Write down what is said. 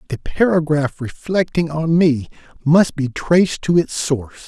The paragraph reflecting on me must be traced to its source.